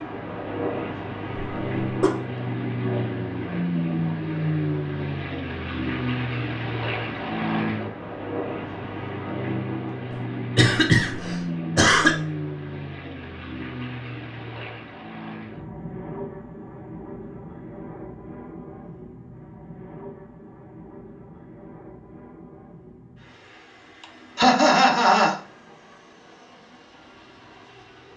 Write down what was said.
(no speech)